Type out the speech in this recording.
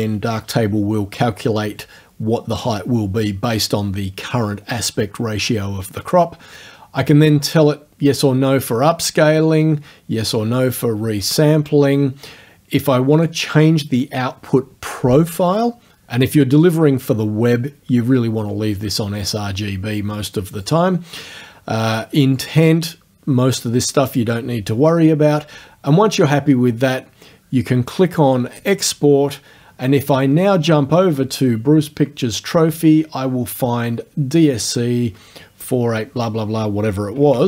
And Darktable will calculate what the height will be based on the current aspect ratio of the crop. I can then tell it yes or no for upscaling, yes or no for resampling. If I want to change the output profile, and if you're delivering for the web, you really want to leave this on sRGB most of the time. Intent, most of this stuff you don't need to worry about. And once you're happy with that, you can click on Export. And if I now jump over to Bruce Pictures Trophy, I will find DSC 48 blah, blah, blah, whatever it was.